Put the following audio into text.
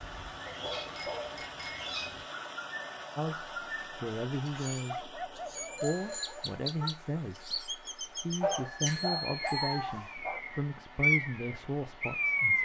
I'll do wherever he goes, or whatever he says. He is the center of observation, from exposing their sore spots